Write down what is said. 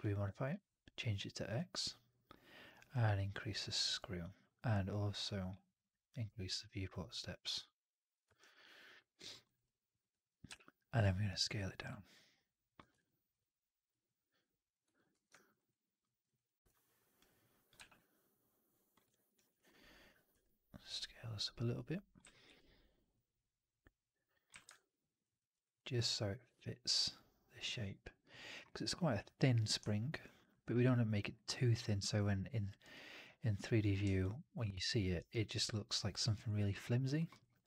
remodify it, change it to X, and increase the screw, and also increase the viewport steps. And then we're going to scale it down. Scale this up a little bit, just so it fits the shape, because it's quite a thin spring, but we don't want to make it too thin so when in 3D view, when you see it, it just looks like something really flimsy.